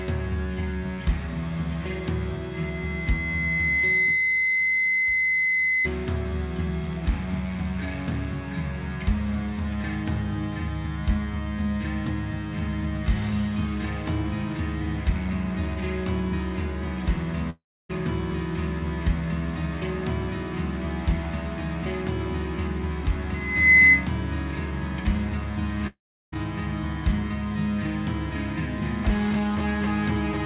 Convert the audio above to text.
(no speech)